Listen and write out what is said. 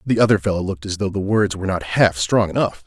The other fellow looked as though the words were not half strong enough.